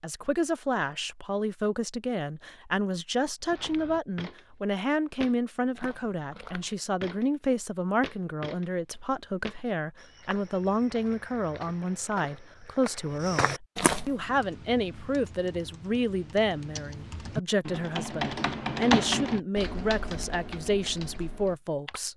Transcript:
As quick as a flash, Polly focused again and was just touching the button when a hand came in front of her Kodak and she saw the grinning face of a Marken girl under its pot-hook of hair and with a long dangling curl on one side, close to her own. "You haven't any proof that it is really them, Mary," objected her husband, "and you shouldn't make reckless accusations before folks."